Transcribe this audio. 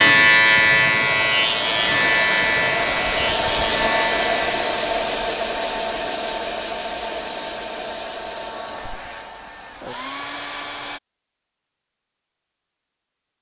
(no speech)